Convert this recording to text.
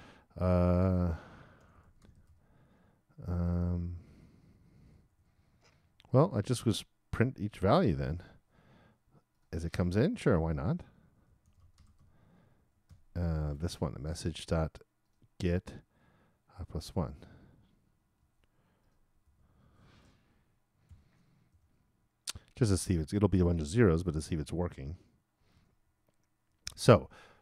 Well, I just was print each value then as it comes in. Sure, why not? This one, the message.get +1. Just to see if it'll be a bunch of zeros, but to see if it's working. So